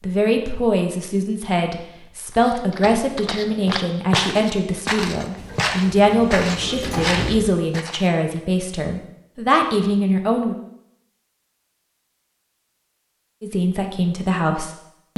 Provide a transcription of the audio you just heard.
The very poise of Susan's head spelt aggressive determination as she entered the studio, and Daniel Burton shifted uneasily in his chair as he faced her. That evening, in her own magazines that came to the house,